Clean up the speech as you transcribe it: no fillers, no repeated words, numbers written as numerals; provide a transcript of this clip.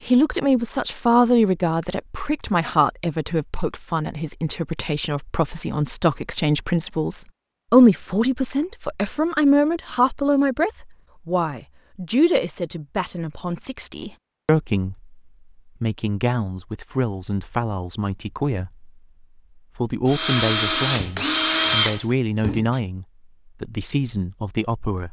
He looked at me with such fatherly regard that it pricked my heart ever to have poked fun at his interpretation of prophecy on stock exchange principles. "Only 40% for Ephraim," I murmured, half below my breath. "Why, Judah is said to batten upon 60. Working, making gowns with frills and fallals mighty queer. For the autumn days are flying, and there's really no denying that the season of the opera